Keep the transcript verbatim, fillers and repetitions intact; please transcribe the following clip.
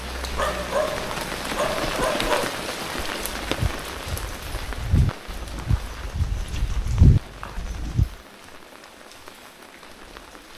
(no speech)